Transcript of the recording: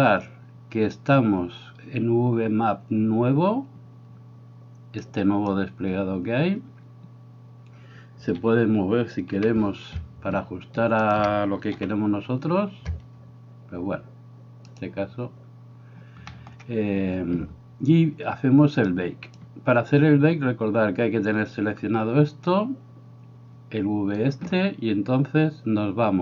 que estamos en VMap nuevo, este nuevo desplegado que hay. Se puede mover si queremos para ajustar a lo que queremos nosotros, pero bueno, en este caso y hacemos el bake. Para hacer el bake, recordar que hay que tener seleccionado esto, el V este, y entonces nos vamos